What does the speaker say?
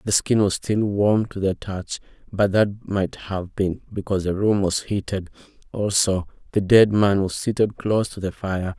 The skin was still warm to the touch, but that might have been because the room was heated. Also, the dead man was seated close to the fire,